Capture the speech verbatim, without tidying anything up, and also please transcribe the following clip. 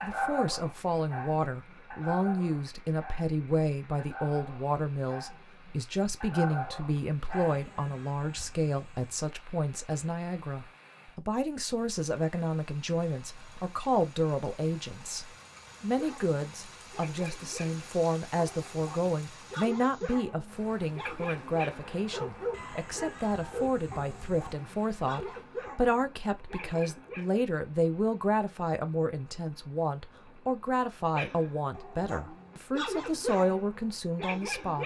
The force of falling water, long used in a petty way by the old water mills, is just beginning to be employed on a large scale at such points as Niagara. Abiding sources of economic enjoyments are called durable agents. Many goods of just the same form as the foregoing may not be affording current gratification, except that afforded by thrift and forethought, but are kept because later they will gratify a more intense want or gratify a want better. The fruits of the soil were consumed on the spot,